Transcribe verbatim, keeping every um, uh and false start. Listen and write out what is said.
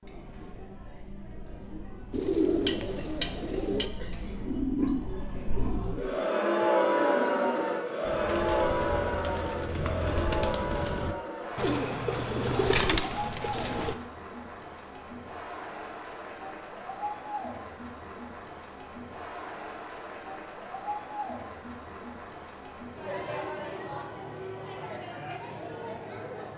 (no speech)